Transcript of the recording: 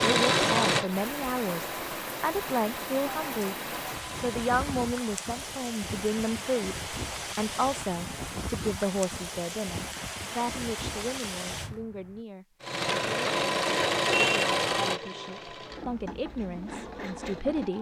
They walked on for many hours, and at length grew hungry. So the young woman was sent home to bring them food, and also to give the horses their dinner. That in which the women lingered near, sunk in ignorance and stupidity,